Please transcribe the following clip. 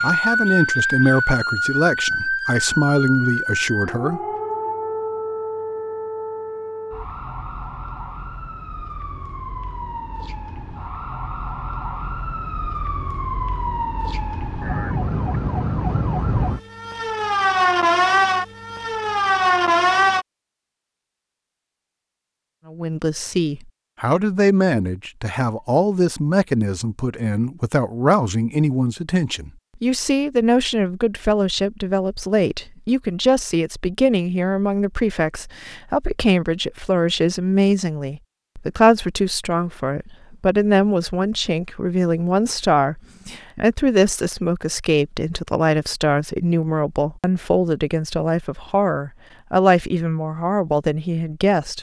I have an interest in Mayor Packard's election, I smilingly assured her. A windless sea. How did they manage to have all this mechanism put in without rousing anyone's attention? You see, the notion of good fellowship develops late. You can just see its beginning here among the prefects. Up at Cambridge it flourishes amazingly. The clouds were too strong for it, but in them was one chink revealing one star, and through this the smoke escaped into the light of stars innumerable, unfolded against a life of horror, a life even more horrible than he had guessed.